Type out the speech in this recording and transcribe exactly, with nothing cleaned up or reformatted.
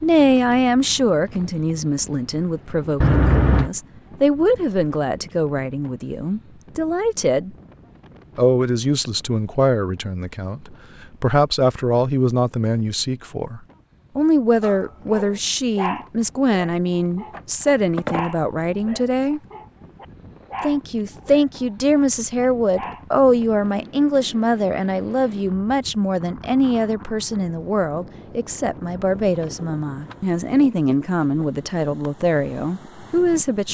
"Nay, I am sure," continues Miss Linton, with provoking coolness, "they would have been glad to go riding with you. Delighted." "Oh, it is useless to inquire," returned the count. "Perhaps, after all, he was not the man you seek for." "Only whether whether she Miss Gwen, I mean said anything about riding to day?" "Thank you, thank you, dear Missus Harewood. Oh, you are my English mother, and I love you much more than any other person in the world, except my Barbados mamma." Has anything in common with the titled Lothario, who is habitually